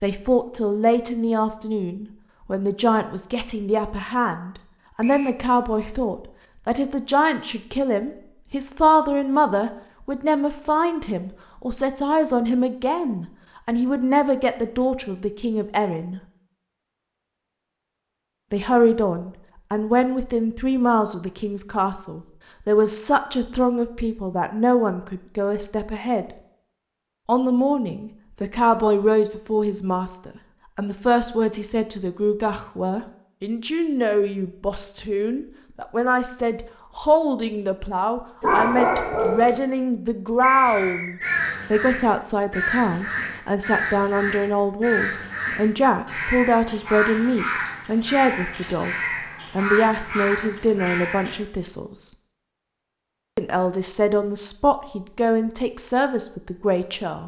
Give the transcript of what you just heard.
They fought till late in the afternoon, when the giant was getting the upper hand, and then the cowboy thought that if the giant should kill him, his father and mother would never find him or set eyes on him again, and he would never get the daughter of the King of Erin. They hurried on, and when within 3 miles of the king's castle, there was such a throng of people that no one could go a step ahead. On the morning the cowboy rose before his master, and the first words he said to the Gruagach were, "Didn't you know, you bosthoon, that when I said holding the plough, I meant reddening the ground?" They got outside the town, and sat down under an old wall, and Jack pulled out his bread and meat, and shared with the dog, and the ass made his dinner in a bunch of thistles. The eldest said on the spot he'd go and take service with the Grey Churl.